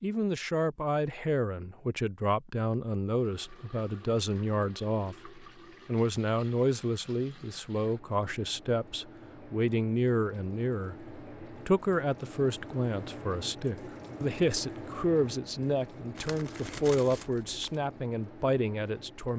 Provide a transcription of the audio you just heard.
Even the sharp-eyed heron, which had dropped down unnoticed about a dozen yards off, and was now noiselessly, with slow, cautious steps, wading nearer and nearer, took her at the first glance for a stick. With a hiss it curves its neck and turns the foil upwards, snapping and biting at its tormentor.